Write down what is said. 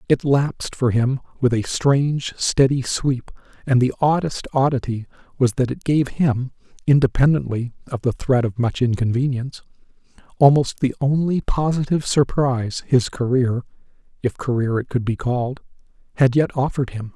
It lapsed for him with a strange, steady sweep, and the oddest oddity was that it gave him, independently of the threat of much inconvenience, almost the only positive surprise his career, if career it could be called, had yet offered him.